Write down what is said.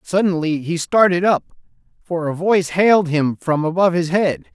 Suddenly he started up, for a voice hailed him from above his head.